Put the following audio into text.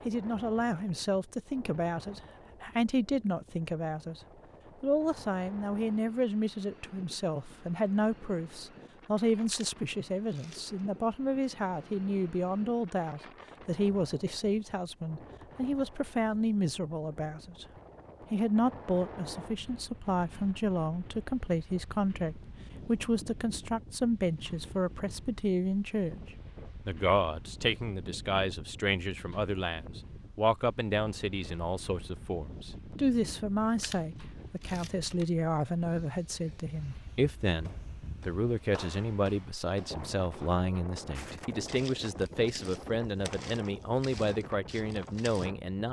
He did not allow himself to think about it, and he did not think about it. But all the same, though he never admitted it to himself and had no proofs, not even suspicious evidence, in the bottom of his heart he knew beyond all doubt that he was a deceived husband, and he was profoundly miserable about it. He had not bought a sufficient supply from Geelong to complete his contract, which was to construct some benches for a Presbyterian church. The gods, taking the disguise of strangers from other lands, walk up and down cities in all sorts of forms. "Do this for my sake," the Countess Lydia Ivanova had said to him. If then the ruler catches anybody besides himself lying in the state, he distinguishes the face of a friend and of an enemy only by the criterion of knowing and not